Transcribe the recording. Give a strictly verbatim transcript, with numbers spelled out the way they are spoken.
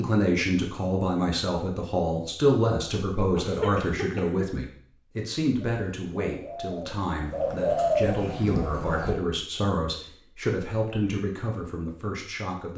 inclination to call by myself at the hall, still less to propose that Arthur should go with me. It seemed better to wait till time, that gentle healer of our bitterest sorrows, should have helped him to recover from the first shock of